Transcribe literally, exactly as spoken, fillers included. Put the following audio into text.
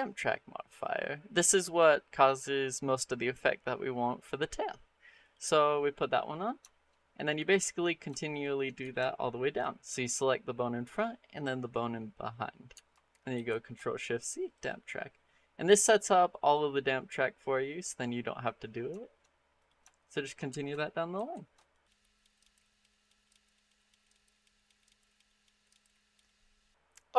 temp track modifier. This is what causes most of the effect that we want for the tail. So we put that one on, and then you basically continually do that all the way down. So you select the bone in front and then the bone in behind. And then you go Control Shift C, damp track. And this sets up all of the damp track for you, so then you don't have to do it. So just continue that down the line.